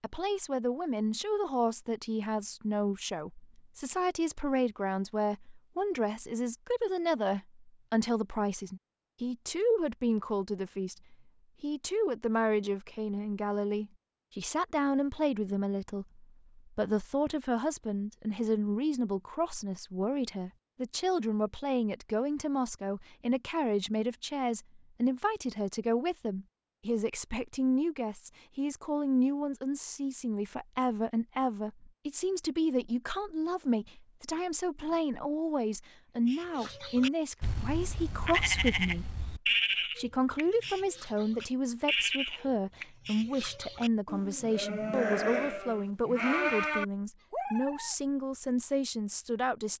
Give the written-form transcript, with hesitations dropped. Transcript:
a place where the women show the horse that he has no show. Society's parade grounds where one dress is as good as another until the price is. He too had been called to the feast. He too at the marriage of Cana in Galilee. She sat down and played with them a little, but the thought of her husband and his unreasonable crossness worried her. The children were playing at going to Moscow in a carriage made of chairs and invited her to go with them. He is expecting new guests. He is calling new ones unceasingly for ever and ever. It seems to be that you can't love me, that I am so plain always, and now, in this, why is he cross with me? She concluded from his tone that he was vexed with her and wished to end the conversation. All was overflowing, but with mingled feelings. No single sensation stood out distinctly.